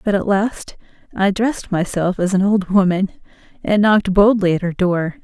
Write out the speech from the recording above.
But at last I dressed myself as an old woman, and knocked boldly at her door.